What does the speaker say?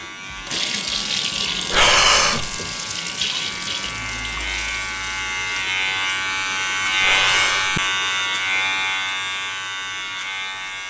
(no speech)